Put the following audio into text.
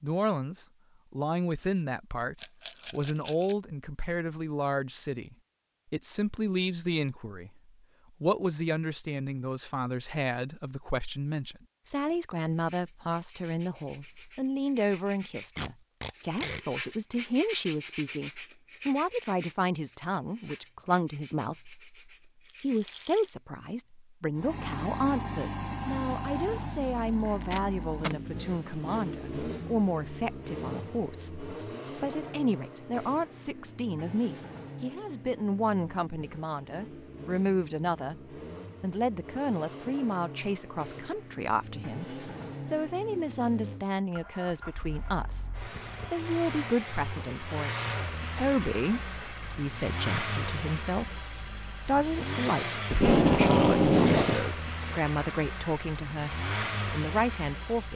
New Orleans, lying within that part, was an old and comparatively large city. It simply leaves the inquiry, what was the understanding those fathers had of the question mentioned? Sally's grandmother passed her in the hall and leaned over and kissed her. Jack thought it was to him she was speaking, and while he tried to find his tongue, which clung to his mouth, he was so surprised, Brindle Cow answered. Now, I don't say I'm more valuable than a platoon commander, or more effective on a horse, but at any rate, there aren't 16 of me. He has bitten one company commander, removed another, and led the colonel a 3-mile chase across country after him. So if any misunderstanding occurs between us, there will be good precedent for it. Toby, he said gently to himself, doesn't like the chocolate princess. Grandmother Great talking to her. In the right-hand forefinger,